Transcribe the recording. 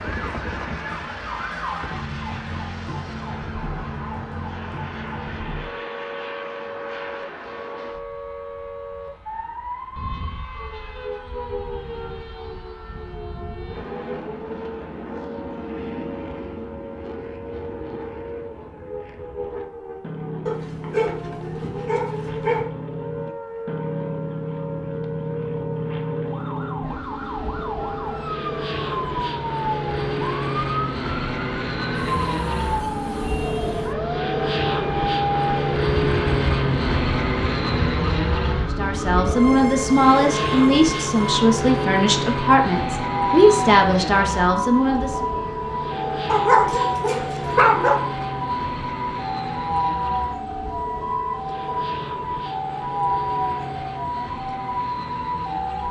In one of the smallest and least sumptuously furnished apartments. We established ourselves in one of the...